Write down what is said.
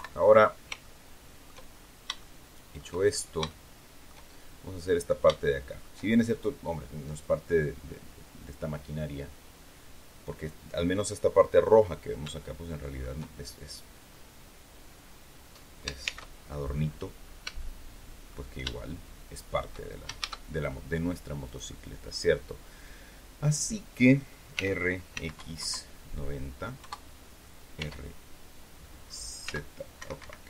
Ahora, hecho esto, vamos a hacer esta parte de acá. Si bien es cierto, hombre, no es parte de esta maquinaria, porque al menos esta parte roja que vemos acá, pues en realidad es adornito, porque igual es parte de nuestra motocicleta, ¿cierto? Así que RX90, RZ,